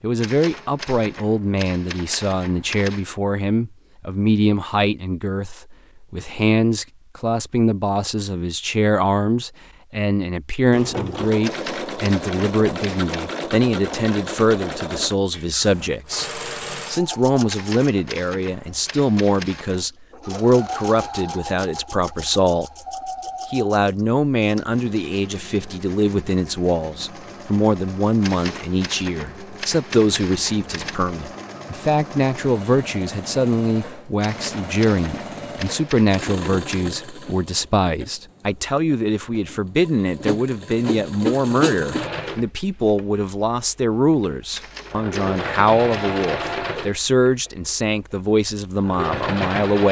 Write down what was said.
It was a very upright old man that he saw in the chair before him, of medium height and girth, with hands clasping the bosses of his chair arms, and an appearance of great and deliberate dignity. Then he had attended further to the souls of his subjects. Since Rome was of limited area, and still more because the world corrupted without its proper salt, he allowed no man under the age of 50 to live within its walls for more than 1 month in each year, except those who received his permit. In fact, natural virtues had suddenly waxed luxuriant, and supernatural virtues were despised. I tell you that if we had forbidden it, there would have been yet more murder, and the people would have lost their rulers. Long-drawn howl of a wolf. There surged and sank the voices of the mob a mile away.